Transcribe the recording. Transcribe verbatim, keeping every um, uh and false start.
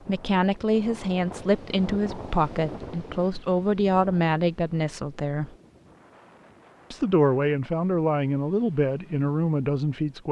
Mechanically his hand slipped into his pocket and closed over the automatic that nestled there. The doorway and found her lying in a little bed in a room a dozen feet square.